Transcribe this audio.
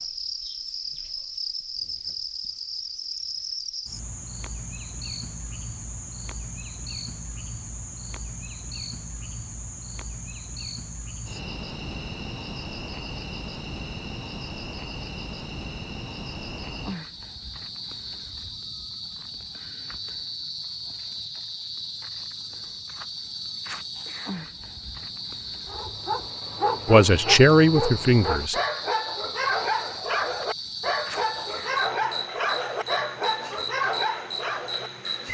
Was as cherry with your fingers.